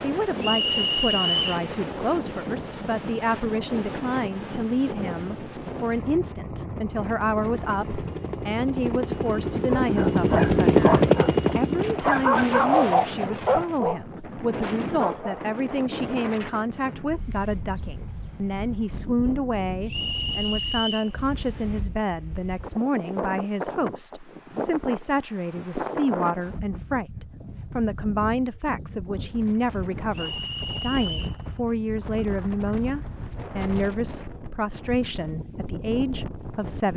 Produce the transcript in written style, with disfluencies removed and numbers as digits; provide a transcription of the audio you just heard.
He would have liked to put on a dry suit of clothes first, but the apparition declined to leave him for an instant until her hour was up, and he was forced to deny himself that pleasure. Every time he would move, she would follow him, with the result that everything she came in contact with got a ducking. And then he swooned away and was found unconscious in his bed the next morning by his host, simply saturated with seawater and fright, from the combined effects of which he never recovered, dying 4 years later of pneumonia and nervous prostration at the age of 70.